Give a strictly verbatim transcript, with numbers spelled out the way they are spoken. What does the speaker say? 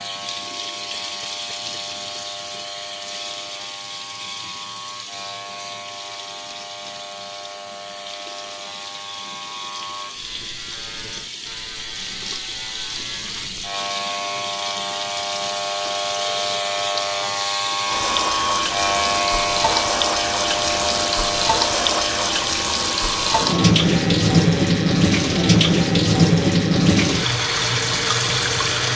(no speech)